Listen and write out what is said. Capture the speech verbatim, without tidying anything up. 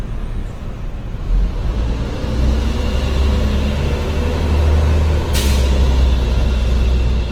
(no speech)